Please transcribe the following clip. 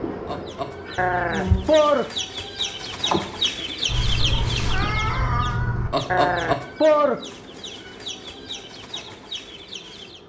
4 4